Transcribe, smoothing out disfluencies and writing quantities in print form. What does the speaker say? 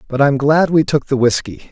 but I'm glad we took the whiskey.